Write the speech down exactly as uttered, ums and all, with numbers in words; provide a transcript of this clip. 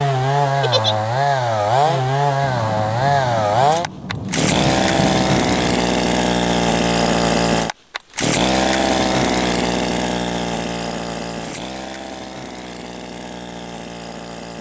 (no speech)